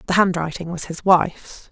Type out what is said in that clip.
The handwriting was his wife's.